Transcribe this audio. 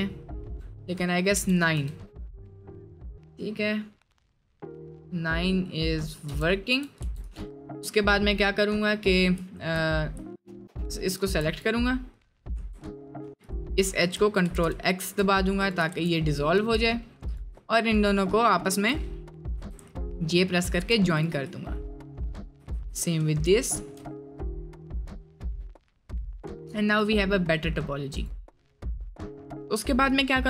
लेकिन I guess 9, ठीक है 9 इज़ वर्किंग। उसके बाद मैं क्या करूँगा कि इसको सेलेक्ट करूँगा, इस एच को कंट्रोल X दबा दूँगा ताकि ये डिज़ोल्व हो जाए और इन दोनों को आपस में J प्रेस करके ज्वाइन कर दूँगा। Same with this and now we have a better topology. उसके बाद मैं क्या